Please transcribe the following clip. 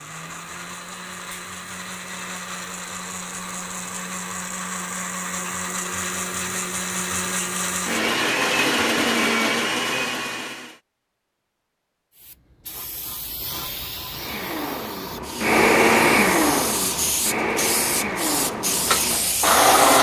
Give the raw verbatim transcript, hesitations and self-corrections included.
(no speech)